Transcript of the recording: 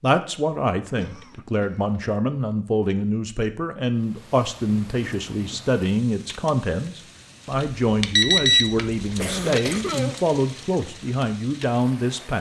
"That's what I think," declared Moncharmin, unfolding a newspaper and ostentatiously studying its contents. "I joined you as you were leaving the stage and followed close behind you down this path.